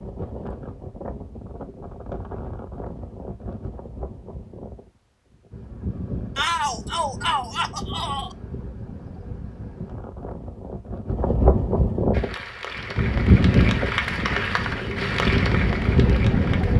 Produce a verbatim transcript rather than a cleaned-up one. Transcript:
Ow! Ow! Ow! Ow! Ow!